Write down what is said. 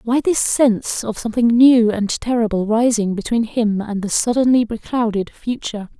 Why this sense of something new and terrible rising between him and the suddenly beclouded future?